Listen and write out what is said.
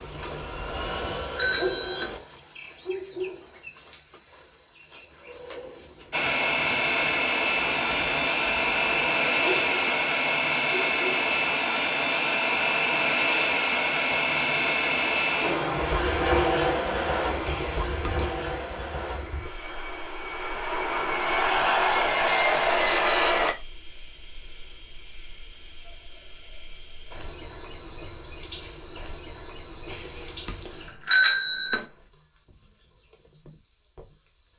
(no speech)